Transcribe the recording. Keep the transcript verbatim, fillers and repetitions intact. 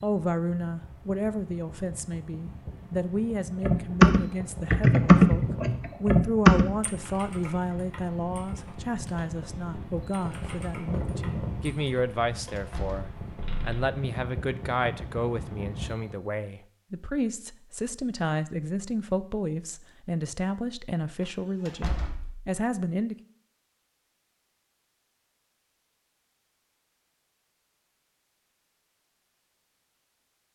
O Varuna, whatever the offense may be, that we as men commit against the heavenly folk, when through our want of thought we violate thy laws, chastise us not, O God, for that iniquity. Give me your advice, therefore, and let me have a good guide to go with me and show me the way. The priests systematized existing folk beliefs and established an official religion, as has been indicated.